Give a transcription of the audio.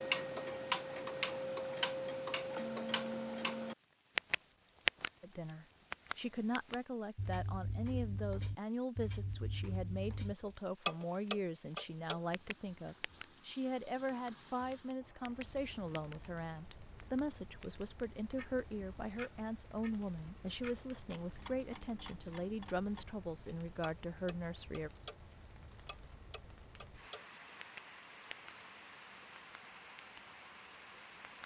At dinner. She could not recollect that on any of those annual visits which she had made to Mistletoe for more years than she now liked to think of, she had ever had 5 minutes' conversation alone with her aunt. The message was whispered into her ear by her aunt's own woman, as she was listening with great attention to Lady Drummond's troubles in regard to her nursery.